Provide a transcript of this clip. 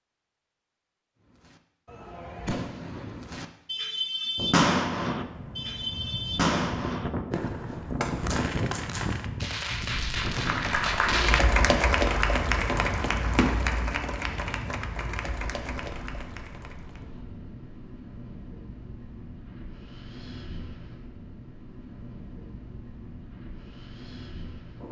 (no speech)